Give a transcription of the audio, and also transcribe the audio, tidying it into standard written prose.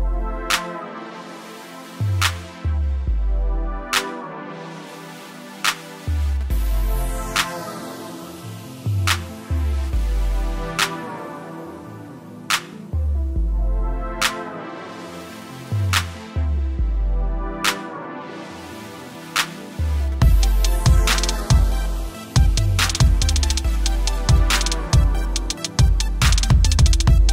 (no speech)